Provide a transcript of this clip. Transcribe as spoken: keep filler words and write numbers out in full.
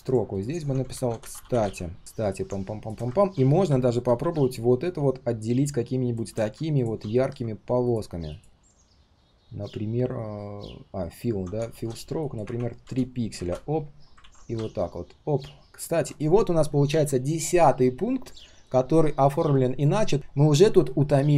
строку. Здесь бы написал кстати. Кстати, пам-пам-пам-пам-пам. И можно даже попробовать вот это вот отделить какими-нибудь такими вот яркими полосками. Например, а, fill, да, fill stroke, например, три пикселя. Оп, и вот так вот. Оп. Кстати, и вот у нас получается десятый пункт, который оформлен иначе. Мы уже тут утомили